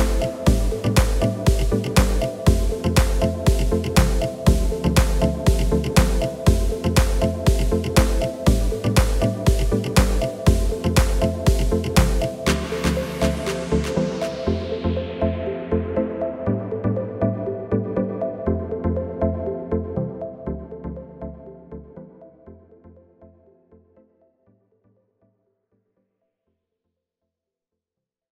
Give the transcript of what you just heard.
(no speech)